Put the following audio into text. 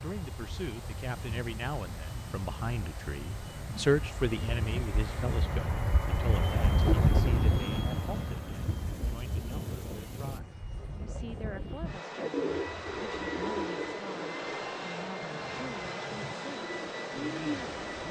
During the pursuit, the captain every now and then, from behind a tree, searched for the enemy with his telescope until at last he could see that they had halted again, joined the number of their tribe. You see, there are 4 of us, General.